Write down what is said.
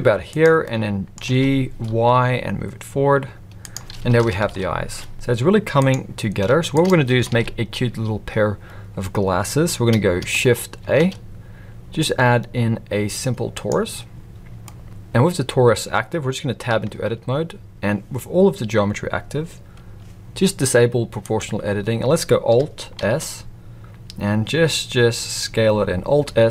about here, and then G, Y, and move it forward. And there we have the eyes. So it's really coming together. So what we're going to do is make a cute little pair of glasses. We're going to go Shift A, just add in a simple torus. And with the torus active, we're just going to tab into edit mode. And with all of the geometry active, just disable proportional editing. And let's go Alt S and just scale it in. Alt S.